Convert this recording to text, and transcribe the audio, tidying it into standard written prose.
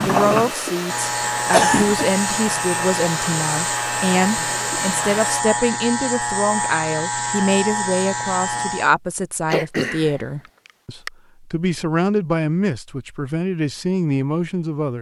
The row of seats at whose end he stood was empty now, and, instead of stepping into the thronged aisle, he made his way across to the opposite side of the theater. To be surrounded by a mist which prevented his seeing the emotions of others.